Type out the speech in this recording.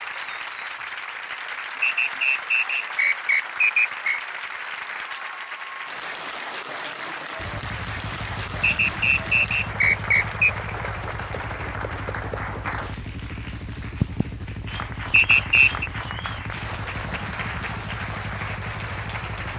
(no speech)